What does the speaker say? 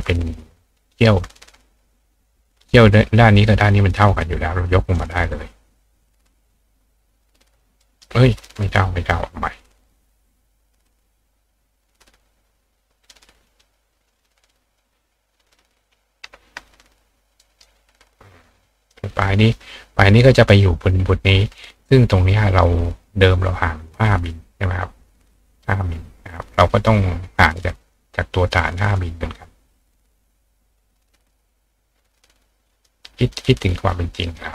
เป็นเขี้ยวด้านนี้กับด้านนี้มันเท่ากันอยู่แล้วเรายกลงมาได้เลยเอ้ยไม่เท่าใหม่ปลายนี้ก็จะไปอยู่บนนี้ซึ่งตรงนี้เราเดิมเราห่าง5 มิลใช่ไหมครับ5 มิลนะครับเราก็ต้องห่างจากตัวฐาน5 มิลเป็นครับคิดถึงความเป็นจริงครับ